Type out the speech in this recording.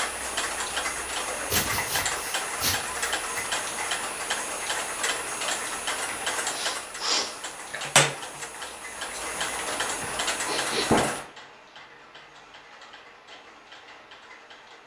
(no speech)